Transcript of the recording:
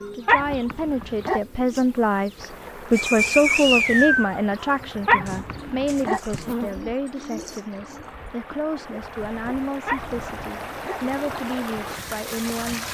to try and penetrate their peasant lives, which were so full of enigma and attraction to her, mainly because of their very defectiveness, their closeness to an animal simplicity, never to be reached by anyone